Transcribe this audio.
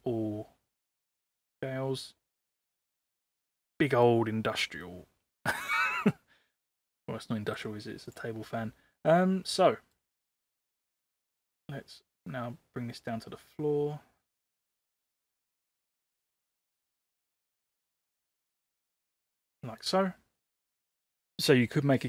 or scales. Big old industrial. Well, it's not industrial, is it? It's a table fan. So let's now bring this down to the floor. Like so. So you could make